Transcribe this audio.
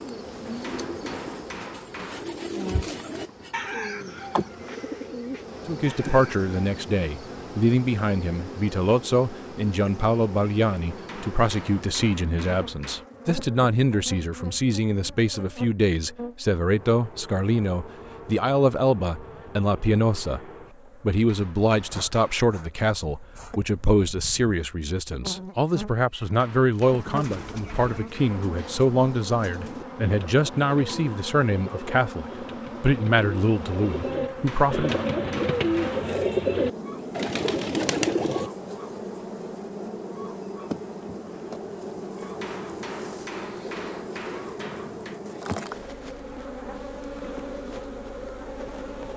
Took his departure the next day, leaving behind him Vitellozzo and Gianpaolo Bagliani to prosecute the siege in his absence. This did not hinder Caesar from seizing in the space of a few days Cevereto, Scarlino, the Isle of Elba, and La Pianosa, but he was obliged to stop short of the castle, which opposed a serious resistance. All this perhaps was not very loyal conduct on the part of a king who had so long desired, and had just now received the surname of Catholic, but it mattered little to Louis, who profited by it.